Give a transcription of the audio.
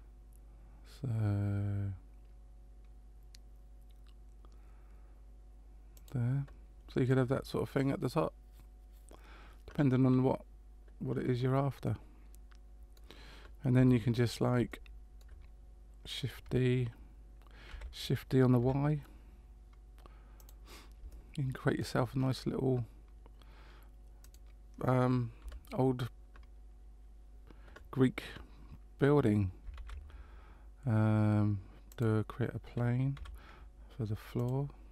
So there. So you could have that sort of thing at the top, depending on what it is you're after. And then you can just like Shift D on the Y. You can create yourself a nice little old Greek building. Create a plane for the floor.